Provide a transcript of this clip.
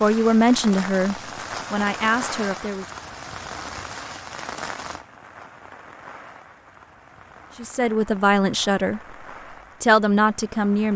before you were mentioned to her, when I asked her if there was... She said with a violent shudder, "Tell them not to come near me."